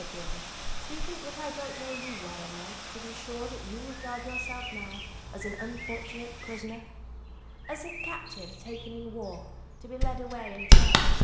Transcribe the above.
Even if I don't know you well enough to be sure that you regard yourself now as an unfortunate prisoner, as a captive taken in war to be led away and tried.